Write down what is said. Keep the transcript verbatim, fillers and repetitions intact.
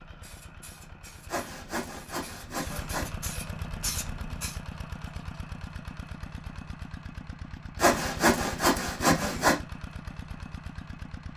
(no speech)